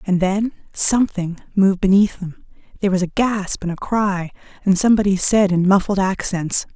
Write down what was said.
And then something moved beneath them. There was a gasp and a cry, and somebody said in muffled accents,